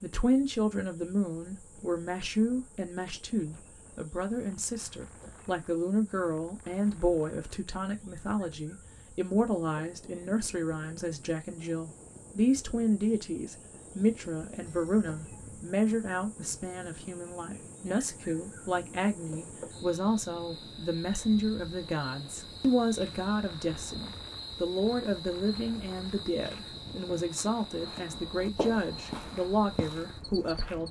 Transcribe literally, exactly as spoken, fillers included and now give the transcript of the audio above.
The twin children of the moon were Mashu and Mashtud, a brother and sister, like the lunar girl and boy of Teutonic mythology, immortalized in nursery rhymes as Jack and Jill. These twin deities, Mitra and Varuna, measured out the span of human life. Nusku, like Agni, was also the messenger of the gods. He was a god of destiny, the lord of the living and the dead, and was exalted as the great judge, the lawgiver, who upheld